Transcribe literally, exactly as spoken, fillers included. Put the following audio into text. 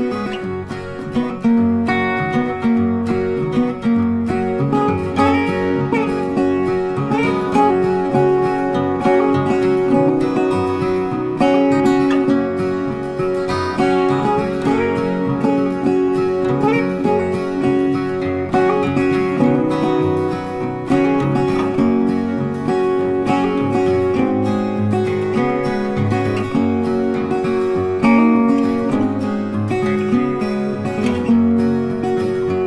(no speech)